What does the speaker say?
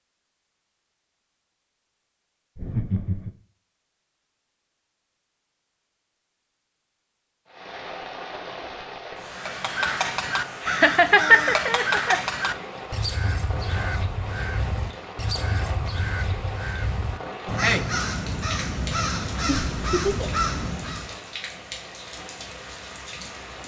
Hey,